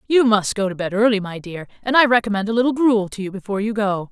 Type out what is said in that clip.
You must go to bed early, my dear, and I recommend a little gruel to you before you go.